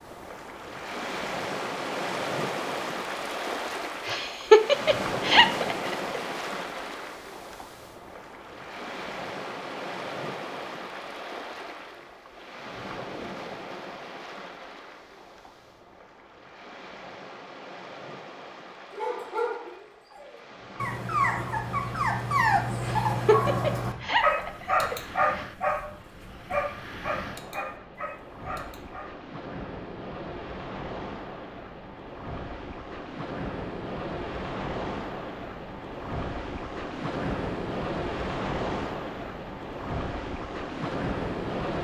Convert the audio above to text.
(no speech)